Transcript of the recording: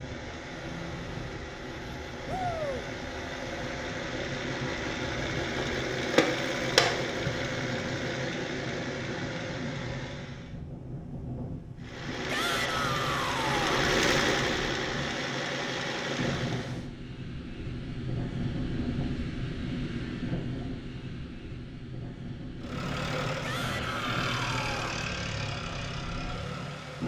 (no speech)